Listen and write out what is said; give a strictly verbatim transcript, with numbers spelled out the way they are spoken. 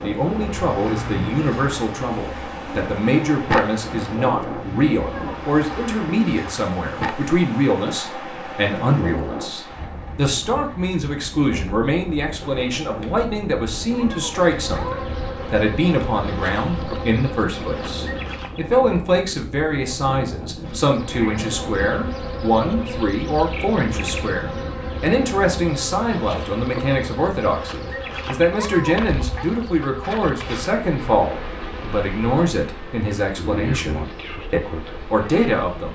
The only trouble is the universal trouble, that the major premise is not real, or is intermediate somewhere between realness and unrealness. The stark means of exclusion remain the explanation of lightning that was seen to strike something that had been upon the ground in the first place. It fell in flakes of various sizes, some two inches square, one, three, or four inches square. An interesting sidelight on the mechanics of orthodoxy is that Mister Jennings dutifully records the second fall, but ignores it in his explanation, or data of them.